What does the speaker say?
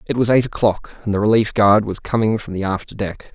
It was 8 o'clock, and the relief guard was coming from the after deck.